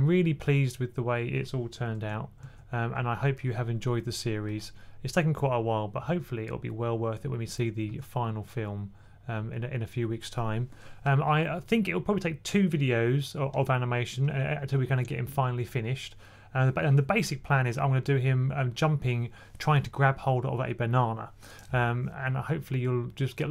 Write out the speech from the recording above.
really pleased with the way it's all turned out, and I hope you have enjoyed the series. It's taken quite a while, but hopefully it'll be well worth it when we see the final film in a few weeks' time. I think it'll probably take 2 videos of animation until we kind of get him finally finished. And the basic plan is I'm going to do him jumping, trying to grab hold of a banana, and hopefully you'll just get